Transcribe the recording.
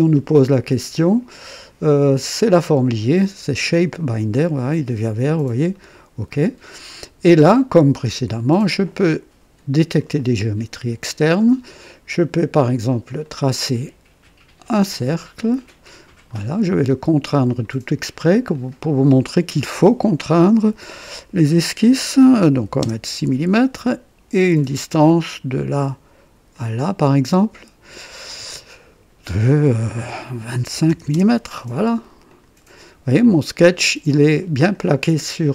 On nous pose la question, c'est la forme liée, c'est shape binder, voilà, il devient vert, vous voyez, ok. Et là, comme précédemment, je peux détecter des géométries externes, je peux par exemple tracer un cercle, voilà, je vais le contraindre tout exprès pour vous montrer qu'il faut contraindre les esquisses, donc on va mettre 6 mm et une distance de là à là par exemple, de 25 mm, voilà. Vous voyez, mon sketch, il est bien plaqué sur